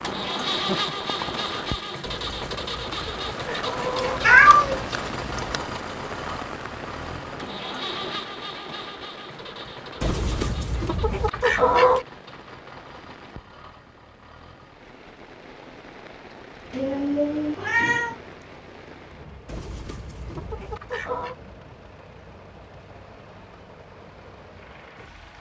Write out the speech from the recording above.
(no speech)